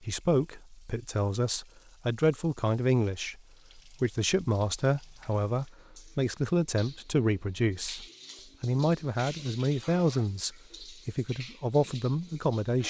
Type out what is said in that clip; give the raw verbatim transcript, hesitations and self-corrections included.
He spoke, Pitt tells us, a dreadful kind of English, which the shipmaster, however, makes little attempt to reproduce, and he might have had as many thousands if he could have offered them accommodation.